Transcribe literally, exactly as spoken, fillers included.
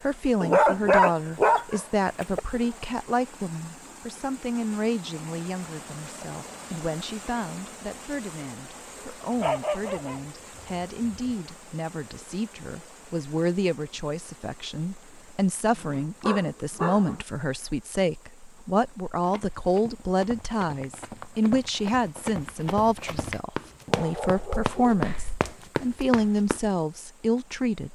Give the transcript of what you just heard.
Her feeling for her daughter is that of a pretty cat-like woman, for something enragingly younger than herself. And when she found that Ferdinand, her own Ferdinand, had indeed never deceived her, was worthy of her choice affection, and suffering even at this moment for her sweet sake, what were all the cold-blooded ties in which she had since involved herself, only for performance, and feeling themselves ill-treated